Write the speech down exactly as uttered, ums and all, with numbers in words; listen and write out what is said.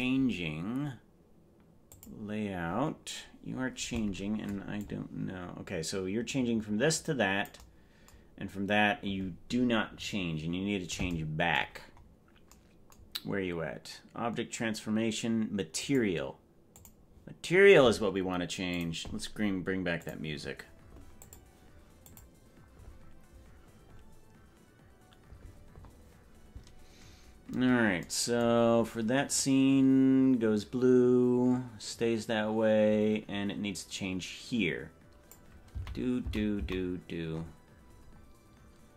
changing layout. You are changing, and I don't know. Okay, so you're changing from this to that, and from that you do not change, and you need to change back. Where are you at? Object transformation, material. Material is what we want to change. Let's bring, bring back that music. Alright, so for that scene, goes blue, stays that way, and it needs to change here. Do, do, do, do.